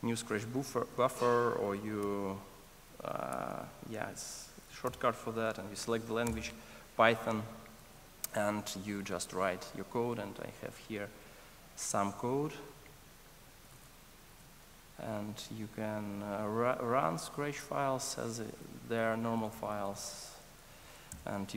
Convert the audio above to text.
new Scratch buffer, or you, it's a shortcut for that, and you select the language, Python, and you just write your code, and I have here some code. And you can run Scratch files as they are normal files, and